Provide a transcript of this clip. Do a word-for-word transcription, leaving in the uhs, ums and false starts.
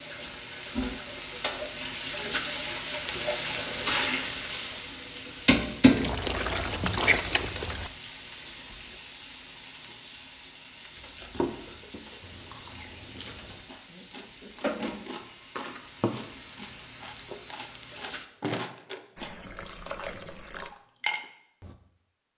(no speech)